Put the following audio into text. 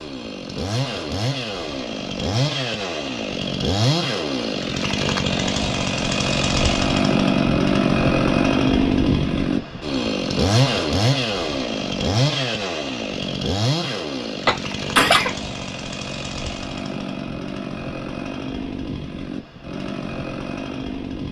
(no speech)